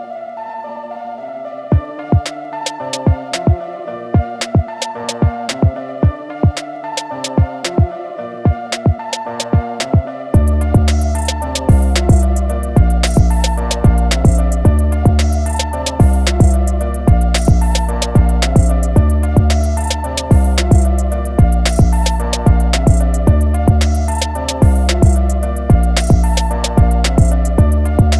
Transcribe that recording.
(no speech)